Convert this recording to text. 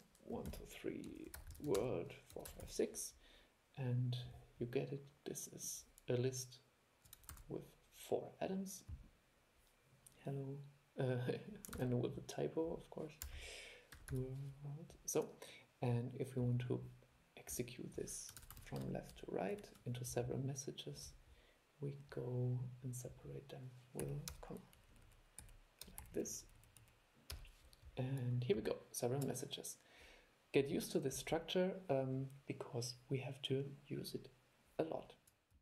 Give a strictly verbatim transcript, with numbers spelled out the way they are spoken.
one two three word four five six, and you get it. This is a list with four atoms. Hello, uh, and with a typo, of course. So, and if we want to execute this from left to right into several messages, we go and separate them with a comma, like this. And here we go, several messages. Get used to this structure um, because we have to use it a lot.